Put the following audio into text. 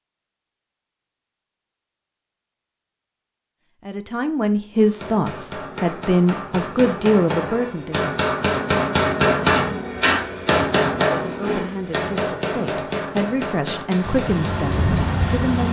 At a time when his thoughts had been a good deal of a burden to him, as an open-handed gift of fate had refreshed and quickened them, given them